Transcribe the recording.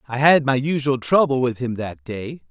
I had my usual trouble with him that day.